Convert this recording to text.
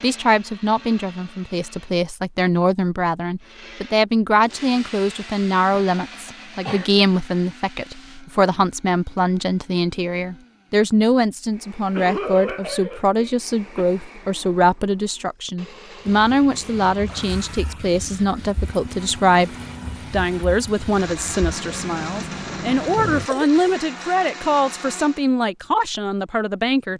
These tribes have not been driven from place to place like their northern brethren, but they have been gradually enclosed within narrow limits, like the game within the thicket, before the huntsmen plunge into the interior. There is no instance upon record of so prodigious a growth or so rapid a destruction. The manner in which the latter change takes place is not difficult to describe. Danglars, with one of his sinister smiles, "An order for unlimited credit calls for something like caution on the part of the banker